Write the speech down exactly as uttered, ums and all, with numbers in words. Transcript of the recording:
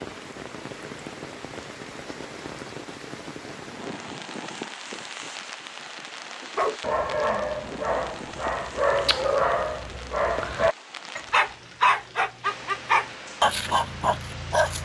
(no speech)